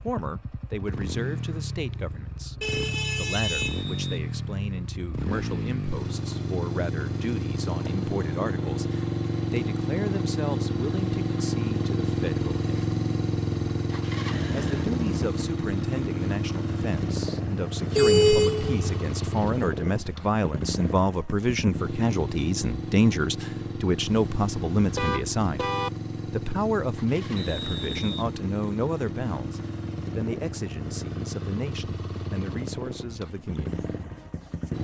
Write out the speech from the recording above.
former they would reserve to the state governments. The latter, which they explain into commercial imposts, or rather duties on imported articles, they declare themselves willing to concede to the federal head. As the duties of superintending the national defense and of securing the public peace against foreign or domestic violence involve a provision for casualties and dangers to which no possible limits can be assigned, the power of making that provision ought to know no other bounds than the exigencies of the nation and the resources of the community.